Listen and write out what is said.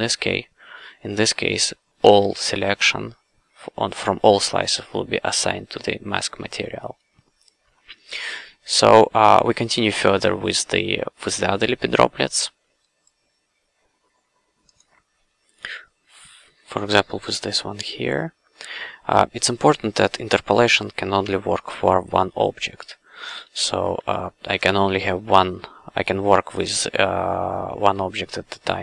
In this case, all selection from all slices will be assigned to the mask material. So we continue further with the other lipid droplets. For example, with this one here. It's important that interpolation can only work for one object. So I can only have I can work with one object at a time.